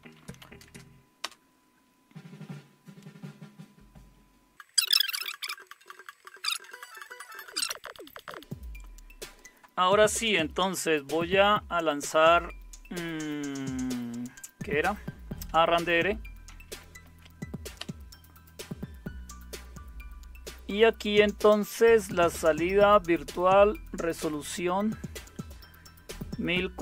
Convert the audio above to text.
Ahora sí, entonces voy a lanzar, ¿qué era? Randere. Y aquí entonces la salida virtual resolución 1040.